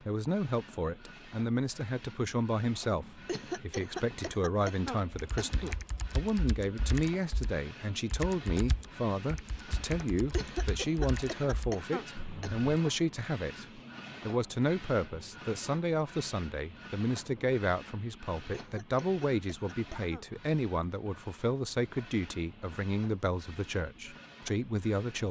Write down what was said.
There was no help for it, and the minister had to push on by himself if he expected to arrive in time for the christening. A woman gave it to me yesterday, and she told me, Father, to tell you that she wanted her forfeit, and when was she to have it? It was to no purpose that Sunday after Sunday the minister gave out from his pulpit that double wages would be paid to anyone that would fulfill the sacred duty of ringing the bells of the church street with the other children.